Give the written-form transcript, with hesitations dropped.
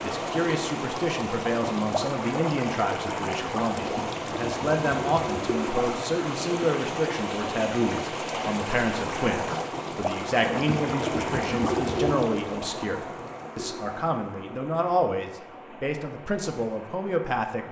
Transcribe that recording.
This curious superstition prevails among some of the Indian tribes of British Columbia. It has led them often to impose certain singular restrictions or taboos on the parents of twins, though the exact meaning of these restrictions is generally obscure. These are commonly, though not always, based on the principle of homeopathic